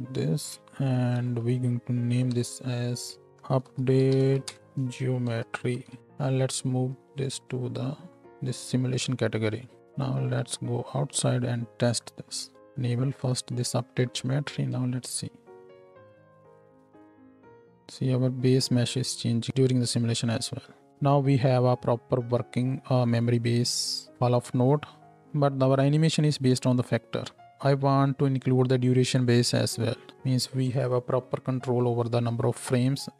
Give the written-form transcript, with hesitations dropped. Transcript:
this, and we're going to name this as update geometry, and let's move this to this simulation category. Now let's go outside and test this. Enable first this update geometry. Now let's see our base mesh is changing during the simulation as well. Now we have a proper working memory base wall of node, but our animation is based on the factor. I want to include the duration base as well. Means we have a proper control over the number of frames